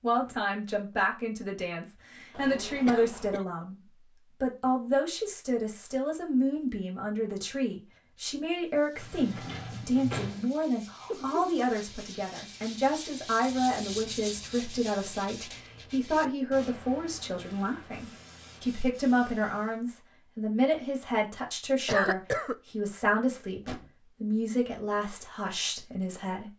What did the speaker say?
while Time jumped back into the dance, and the tree mother stood alone. But although she stood as still as a moonbeam under the tree, she made Eric think, dancing more than all the others put together. And just as Ivra and the witches drifted out of sight, he thought he heard the forest children laughing. He picked him up in her arms, and the minute his head touched her shoulder, he was sound asleep, the music at last hushed in his head.